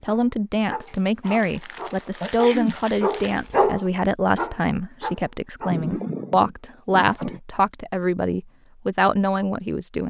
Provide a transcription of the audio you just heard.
Tell them to dance, to make merry. Let the stove and cottage dance, as we had it last time, she kept exclaiming. Walked, laughed, talked to everybody, without knowing what he was doing.